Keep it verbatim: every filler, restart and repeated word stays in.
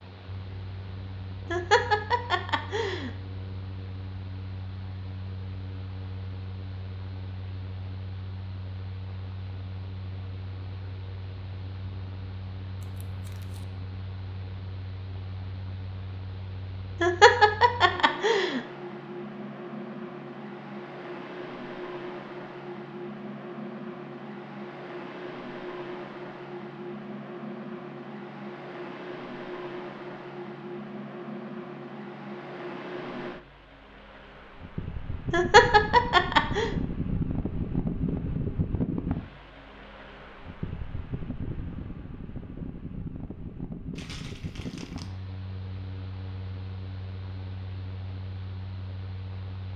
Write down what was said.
(no speech)